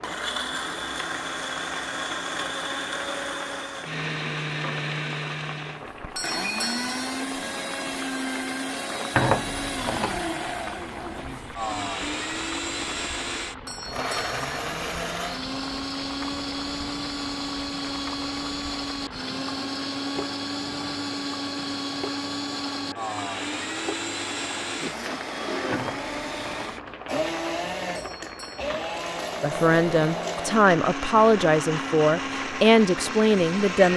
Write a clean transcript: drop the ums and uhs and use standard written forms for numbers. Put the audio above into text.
Referendum time apologizing for and explaining the